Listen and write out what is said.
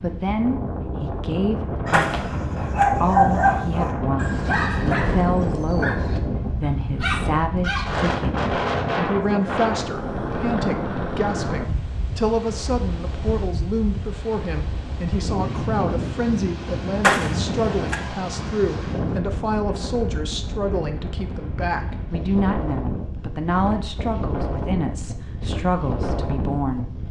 But then he gave up all he had won and fell lower than his savage kicking. And he ran faster, panting, gasping, till of a sudden the portals loomed before him, and he saw a crowd of frenzied Atlanteans struggling to pass through, and a file of soldiers struggling to keep them back. We do not know, but the knowledge struggles within us, struggles to be born.